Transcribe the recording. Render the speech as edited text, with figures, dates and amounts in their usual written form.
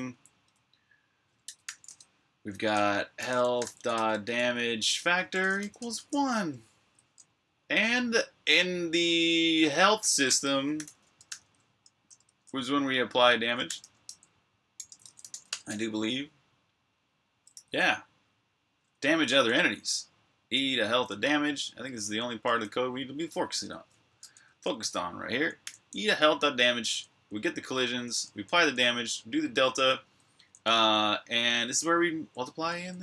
We've got health.damage factor equals 1. And in the health system was when we apply damage, I do believe. Yeah. Damage other entities. E to health of damage. I think this is the only part of the code we need to be focused on right here. E to health of damage. We get the collisions. We apply the damage. Do the delta. And this is where we multiply in